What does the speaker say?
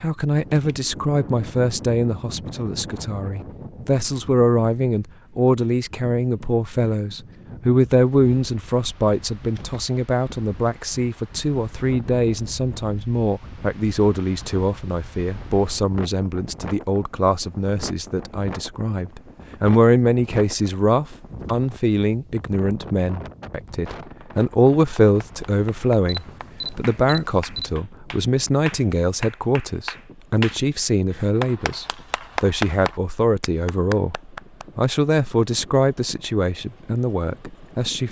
How can I ever describe my first day in the hospital at Scutari? Vessels were arriving and orderlies carrying the poor fellows, who with their wounds and frostbites had been tossing about on the Black Sea for 2 or 3 days and sometimes more. In fact, these orderlies too often, I fear, bore some resemblance to the old class of nurses that I described, and were in many cases rough, unfeeling, ignorant men, and all were filled to overflowing. But the Barrack Hospital was Miss Nightingale's headquarters, and the chief scene of her labours, though she had authority over all. I shall therefore describe the situation and the work as she